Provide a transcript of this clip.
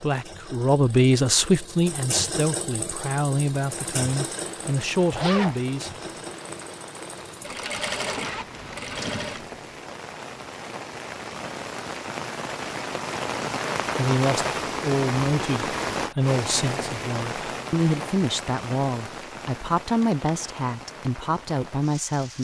Black robber bees are swiftly and stealthily prowling about the comb, and the short-horned bees having lost all motive and all sense of life. When we had finished that wall, I popped on my best hat and popped out by myself.